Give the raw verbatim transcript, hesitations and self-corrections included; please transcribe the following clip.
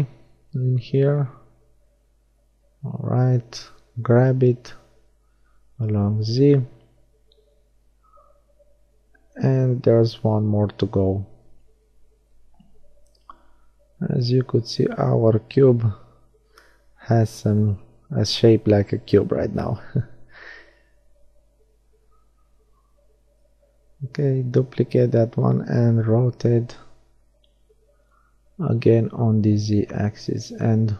in here. Alright, grab it along Z, and there's one more to go. As you could see, our cube has some a shape like a cube right now. Okay, duplicate that one and rotate again on the Z axis, and